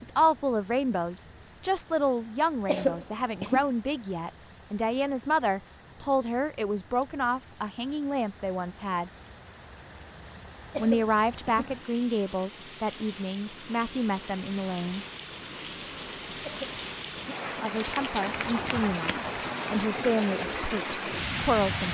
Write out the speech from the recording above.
It's all full of rainbows, just little young rainbows that haven't grown big yet, and Diana's mother told her it was broken off a hanging lamp they once had. When they arrived back at Green Gables that evening Matthew met them in the lane. Of her temper and silliness, and her family of pert, quarrelsome